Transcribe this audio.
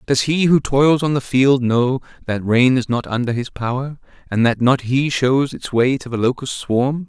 Does he who toils on the field know that rain is not under his power, and that not he shows its way to the locust swarm?